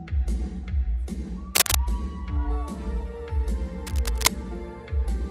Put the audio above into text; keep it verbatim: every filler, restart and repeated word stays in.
(no speech)